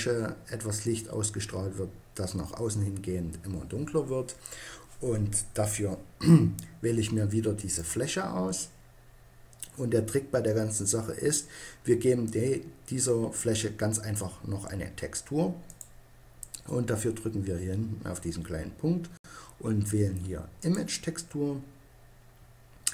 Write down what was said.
etwas Licht ausgestrahlt wird, das nach außen hingehend immer dunkler wird. Und dafür wähle ich mir wieder diese Fläche aus. Und der Trick bei der ganzen Sache ist, wir geben dieser Fläche ganz einfach noch eine Textur. Und dafür drücken wir hier hinten auf diesen kleinen Punkt und wählen hier Image Textur.